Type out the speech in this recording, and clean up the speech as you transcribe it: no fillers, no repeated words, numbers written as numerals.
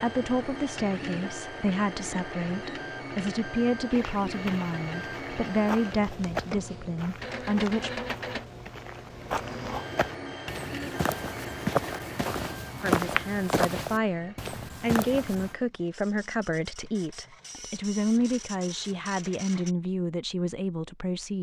At the top of the staircase, they had to separate, as it appeared to be part of the mild, but very definite discipline under which from his hands by the fire, and gave him a cookie from her cupboard to eat. It was only because she had the end in view that she was able to proceed.